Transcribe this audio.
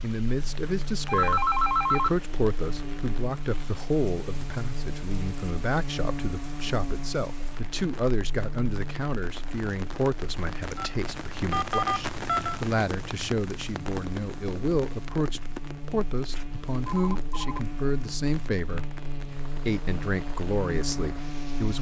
In the midst of his despair, he approached Porthos, who blocked up the whole of the passage leading from the back shop to the shop itself. The two others got under the counters, fearing Porthos might have a taste for human flesh. The latter, to show that she bore no ill will, approached Porthos, upon whom she conferred the same favor, ate and drank gloriously. It was